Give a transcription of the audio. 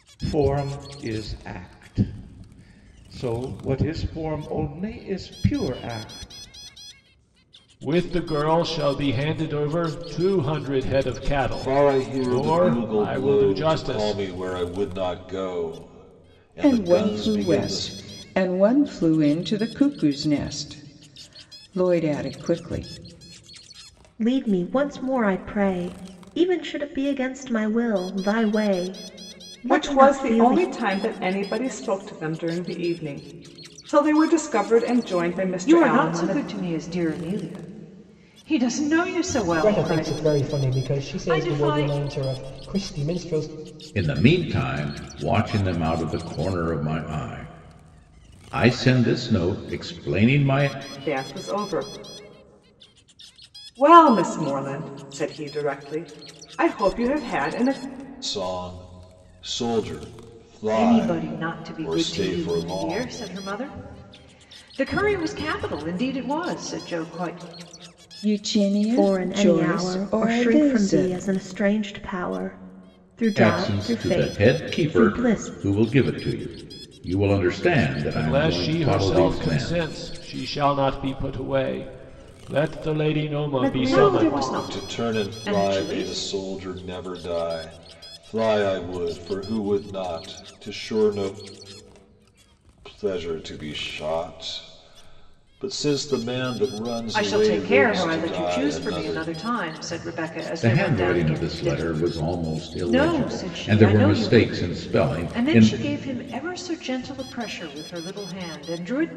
Form is act. So what is form only is pure act. With the girl shall be handed over 200 head of cattle. For I hear the bugle I will do justice. Call me where I would not go. And one flew west, and one flew into the cuckoo's nest. Lloyd added quickly, Lead me once more, I pray, even should it be against my will, thy way. Which was the only time that anybody spoke to them during the evening, till they were discovered and joined by Mr. Allen. You are not so good to me as dear Amelia. He doesn't know you so well. Greta thinks it's very funny because she says the word reminds her of Christy Minstrels. In the meantime, watching them out of the corner of my eye, I send this note explaining my... Dance was over. Well, Miss Moreland, said he directly, I hope you have had an... Song, soldier, fly, anybody not to be good to you, dear, said her mother. The curry was capital, indeed it was, said Jo quite... Eugenia, for in any hour, or shrink from thee as an estranged power, through doubt, through faith, the head keeper who will give it to you. You will understand that unless she herself consents, she shall not be put away. Let the Lady Noma be summoned. To turn and fly, may the soldier never die. Fly I would, for who would not? 'Tis sure no pleasure to be shot. But since the man that runs I shall take care how I let you choose for me another time, said Rebecca as they went down. The handwriting of this letter was almost illegible, no, said she, and there were mistakes in spelling. And then she gave him ever so gentle a pressure with her little hand, and drew it